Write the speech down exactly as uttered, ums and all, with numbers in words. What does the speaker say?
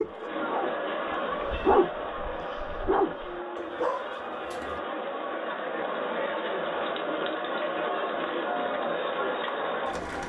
(no speech)